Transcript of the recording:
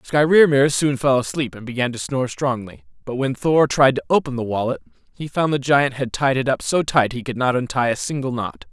Skrymir soon fell asleep and began to snore strongly, but when Thor tried to open the wallet, he found the giant had tied it up so tight he could not untie a single knot.